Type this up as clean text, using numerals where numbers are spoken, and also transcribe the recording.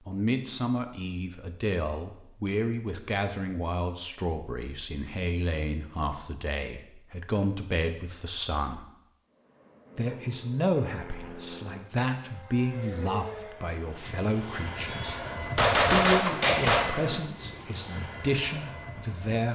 On Midsummer Eve a dell, weary with gathering wild strawberries in Hay Lane half the day, had gone to bed with the sun. There is no happiness like that of being loved by your fellow creatures. Feeling that your presence is an addition to their